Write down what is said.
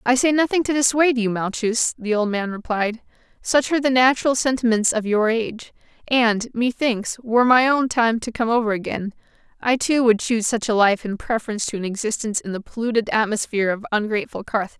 "I say nothing to dissuade you, Malchus," the old man replied. "Such are the natural sentiments of your age, and, methinks, were my own time to come over again, I too would choose such a life in preference to an existence in the polluted atmosphere of ungrateful Carthage.